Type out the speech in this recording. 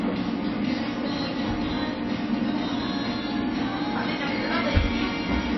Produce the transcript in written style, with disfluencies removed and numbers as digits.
(no speech)